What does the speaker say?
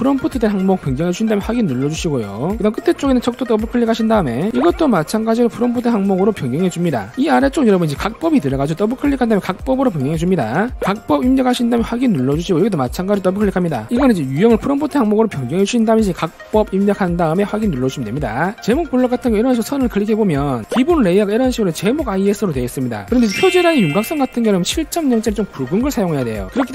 프롬프트 된 항목 변경해 주신다면 확인 눌러주시고요. 그 다음 끝에 쪽에 있는 척도 더블 클릭하신 다음에 이것도 마찬가지로 프롬프트 항목으로 변경해 줍니다. 이 아래쪽 여러분 이제 각법이 들어가죠. 더블 클릭한 다음에 각법으로 변경해 줍니다. 각법 입력하신 다음에 확인 눌러주시고 여기도 마찬가지로 더블 클릭합니다. 이거는 이제 유형을 프롬프트 항목으로 변경해 주신 다음에 이제 각법 입력한 다음에 확인 눌러주시면 됩니다. 제목 블럭 같은 거 이런 식으로 선을 클릭해보면 기본 레이아웃가 이런 식으로 제목 IS로 되어 있습니다. 그런데 표지란의 윤곽선 같은 경우는 7.0짜리 좀 굵은 걸 사용해야 돼요. 그렇기